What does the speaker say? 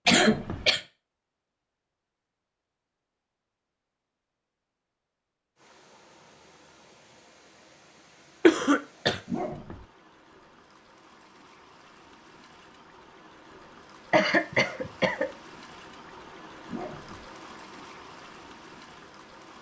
(no speech)